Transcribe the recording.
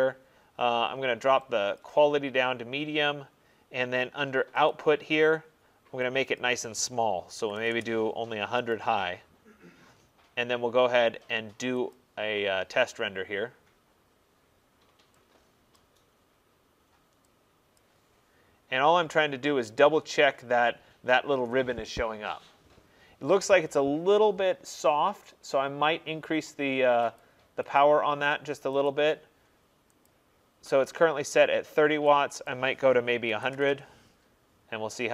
I'm going to drop the quality down to medium, and then under output here, I'm going to make it nice and small. So we'll maybe do only 100 high. And then we'll go ahead and do a test render here. And all I'm trying to do is double check that that little ribbon is showing up. It looks like it's a little bit soft, so I might increase the power on that just a little bit. So it's currently set at 30 watts. I might go to maybe 100, and we'll see